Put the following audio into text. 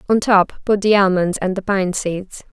On top, put the almonds and the pine seeds.